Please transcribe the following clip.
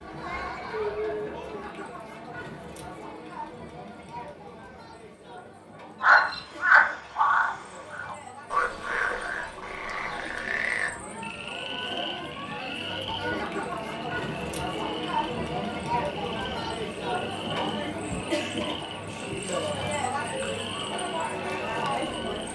(no speech)